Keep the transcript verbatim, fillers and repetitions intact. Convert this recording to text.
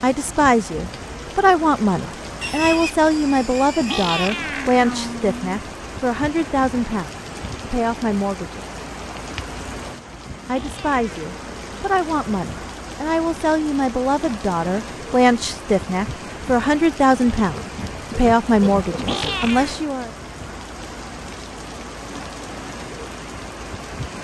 I despise you, but I want money, and I will sell you my beloved daughter, Blanche Stiffneck, for a hundred thousand pounds to pay off my mortgages. I despise you, but I want money, and I will sell you my beloved daughter, Blanche Stiffneck, for a hundred thousand pounds to pay off my mortgages, unless you are...